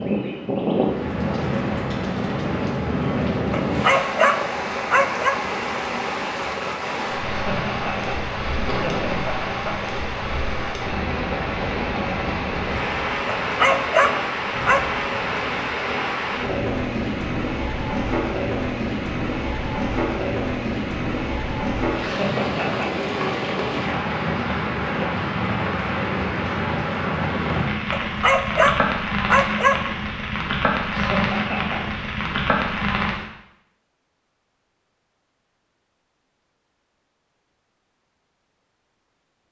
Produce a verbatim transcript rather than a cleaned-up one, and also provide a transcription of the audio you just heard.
(no speech)